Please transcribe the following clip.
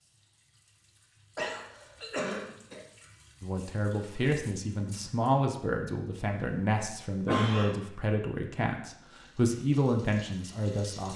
With terrible fierceness, even the smallest birds will defend their nests from the inroads of predatory cats, whose evil intentions are thus often